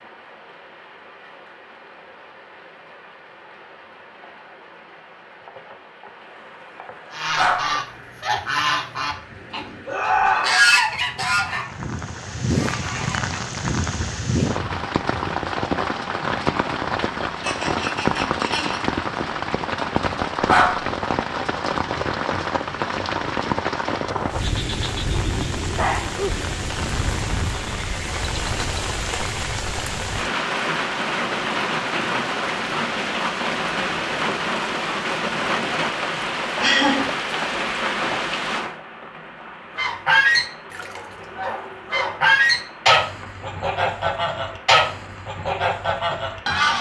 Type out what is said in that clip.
(no speech)